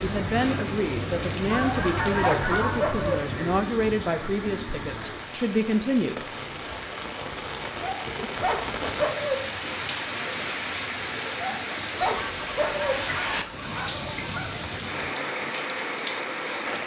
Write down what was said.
It had been agreed that the demand to be treated as political prisoners inaugurated by previous pickets should be continued.